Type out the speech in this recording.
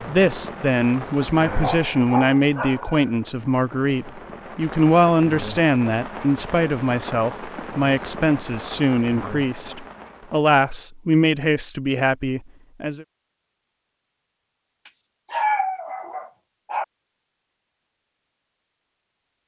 This, then, was my position when I made the acquaintance of Marguerite. You can well understand that, in spite of myself, my expenses soon increased. Alas, we made haste to be happy, as it